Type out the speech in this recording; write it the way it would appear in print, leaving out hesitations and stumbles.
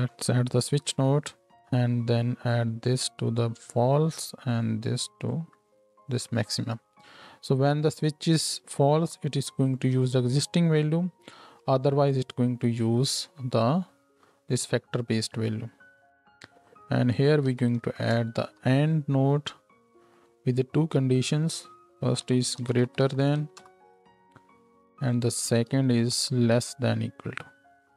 Let's add the switch node and then add this to the false and this to this maximum. So when the switch is false, it is going to use the existing value, otherwise it's going to use this factor based value. And here we're going to add the AND node with the two conditions. First is greater than and the second is less than equal to.